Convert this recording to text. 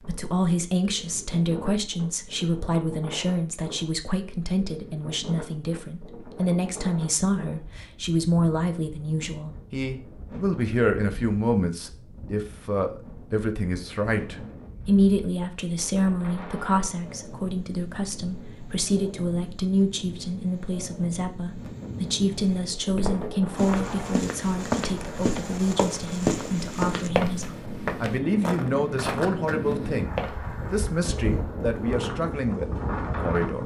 But to all his anxious, tender questions, she replied with an assurance that she was quite contented and wished nothing different. And the next time he saw her, she was more lively than usual. He will be here in a few moments, if everything is right. Immediately after the ceremony, the Cossacks, according to their custom, proceeded to elect a new chieftain in the place of Mazeppa. The chieftain thus chosen came forward before the Tsar to take the oath of allegiance to him and to offer him his... I believe you know this whole horrible thing, this mystery that we are struggling with, Corridor.